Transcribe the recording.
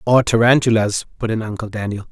or tarantulas, put in Uncle Daniel.